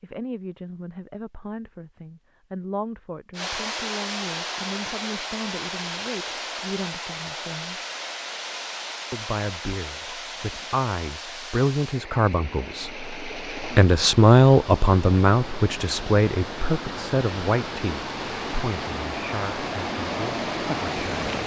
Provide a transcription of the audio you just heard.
If any of you gentlemen have ever pined for a thing, and longed for it during 20 long years, and then suddenly found it within reach, you'd understand my feelings. By a beard, with eyes brilliant as carbuncles, and a smile upon the mouth which displayed a perfect set of white teeth, pointed and sharp as the wood.